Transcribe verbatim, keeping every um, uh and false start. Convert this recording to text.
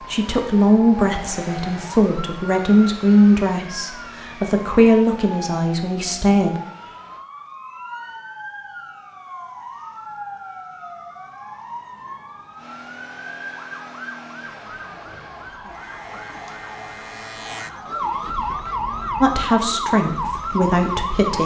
She took long breaths of it and thought of Reddin's green dress, of the queer look in his eyes when he stared. Not have strength without pity.